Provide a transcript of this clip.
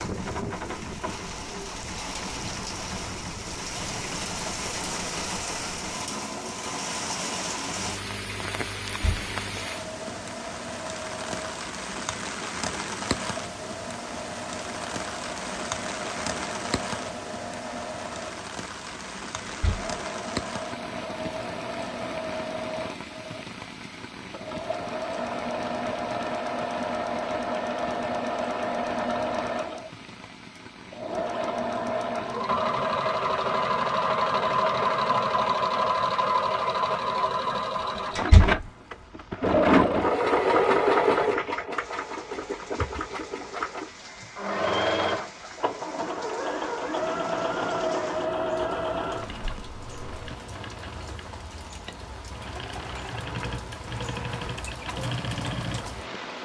(no speech)